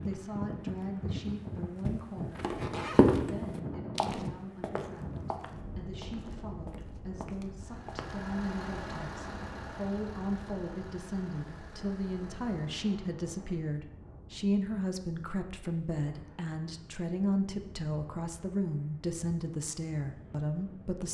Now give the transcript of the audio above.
They saw it drag the sheep from one corner. Then it went down underground, and the sheep followed, as though sucked down in a vortex. Fold on fold it descended, till the entire sheet had disappeared. She and her husband crept from bed and, treading on tiptoe across the room, descended the stair. But the